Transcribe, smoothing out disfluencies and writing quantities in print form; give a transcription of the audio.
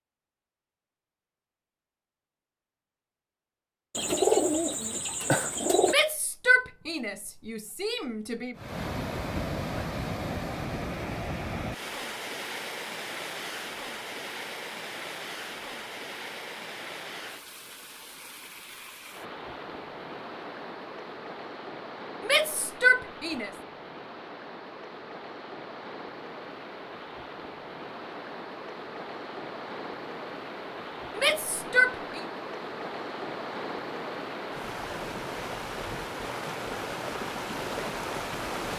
Mr. Penis, you seem to be... Mr. Penis! Mr. Penis!